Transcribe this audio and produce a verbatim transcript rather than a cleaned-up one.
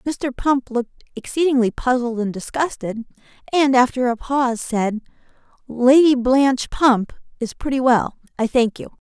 Mister Pump looked exceedingly puzzled and disgusted, and after a pause said, "Lady Blanche Pump is pretty well, I thank you."